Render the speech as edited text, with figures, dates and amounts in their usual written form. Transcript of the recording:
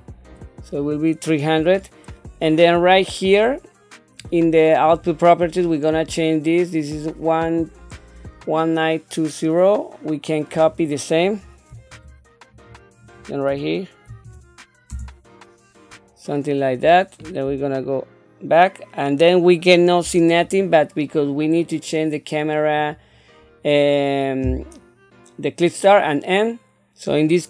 So it will be 300. And then right here in the output properties, we're gonna change this. This is 1920. We can copy the same. Then right here, something like that. Then we're gonna go back, and then we cannot see nothing, but because we need to change the camera, the clip start and end. So in this